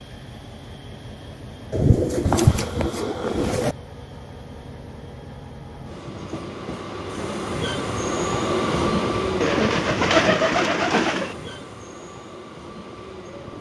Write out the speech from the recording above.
(no speech)